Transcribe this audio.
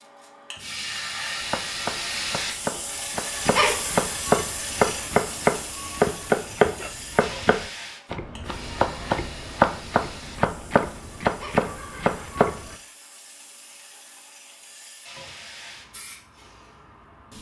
(no speech)